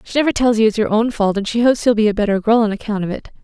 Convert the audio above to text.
She never tells you it's your own fault, and she hopes you'll be a better girl on account of it.